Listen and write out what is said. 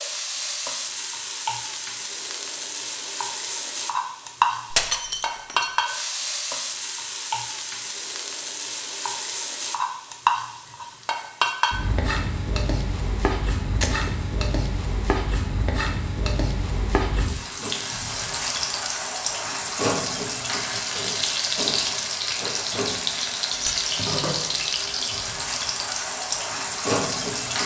(no speech)